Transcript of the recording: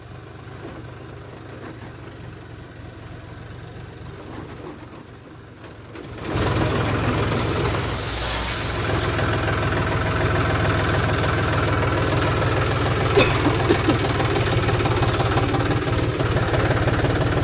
(no speech)